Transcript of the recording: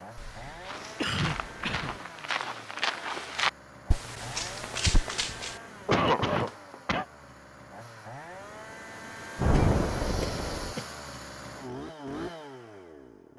(no speech)